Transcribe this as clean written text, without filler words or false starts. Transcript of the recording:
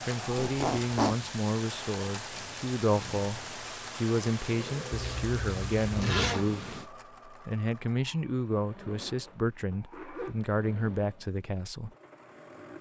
Tranquillity being once more restored to Udolpho, he was impatient to secure her again under his roof, and had commissioned Ugo to assist Bertrand in guarding her back to the castle.